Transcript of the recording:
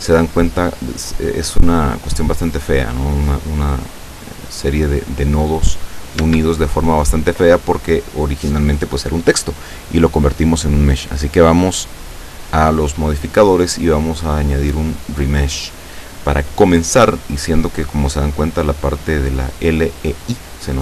se dan cuenta, es una cuestión bastante fea, ¿no? Una serie de nodos unidos de forma bastante fea, porque originalmente pues era un texto y lo convertimos en un mesh. Así que vamos a los modificadores y vamos a añadir un remesh para comenzar, diciendo que, como se dan cuenta, la parte de la LEI se nos